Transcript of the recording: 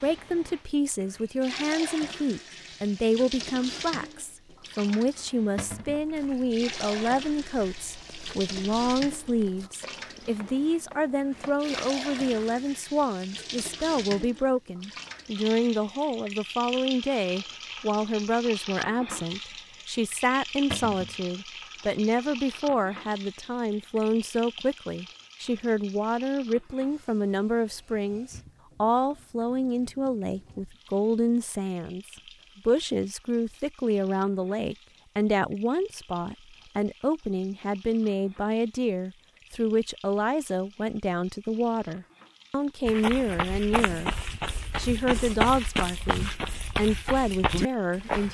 Break them to pieces with your hands and feet, and they will become flax, from which you must spin and weave 11 coats with long sleeves. If these are then thrown over the 11 swans, the spell will be broken. During the whole of the following day, while her brothers were absent, she sat in solitude, but never before had the time flown so quickly. She heard water rippling from a number of springs, all flowing into a lake with golden sands. Bushes grew thickly around the lake, and at one spot an opening had been made by a deer, through which Eliza went down to the water. The sound came nearer and nearer. She heard the dogs barking, and fled with terror into